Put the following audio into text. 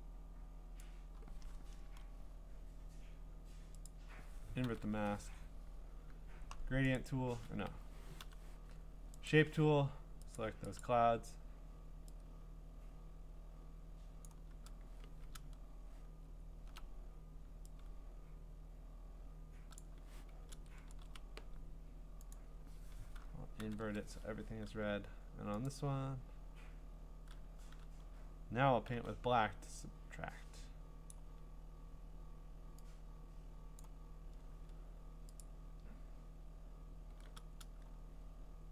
Invert the mask. Gradient tool, or no. Shape tool, select those clouds. I'll invert it so everything is red. And on this one, now I'll paint with black to subtract.